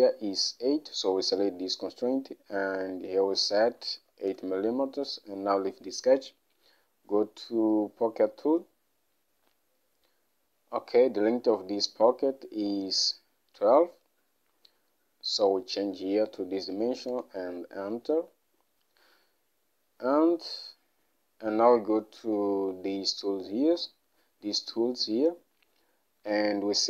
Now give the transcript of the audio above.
Here is 8, so we select this constraint, and here we set 8 millimeters. And now leave the sketch, go to pocket tool. Okay, the length of this pocket is 12, so we change here to this dimension and enter. And now we go to these tools here, and we